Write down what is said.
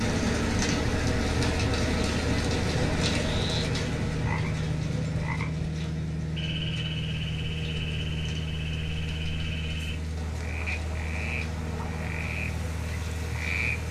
(no speech)